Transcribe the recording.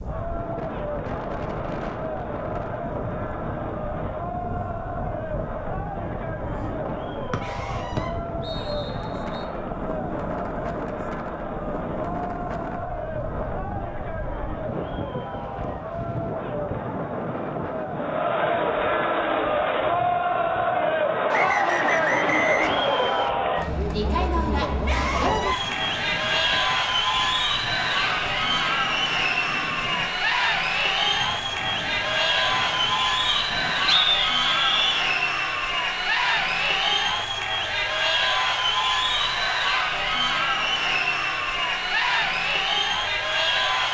(no speech)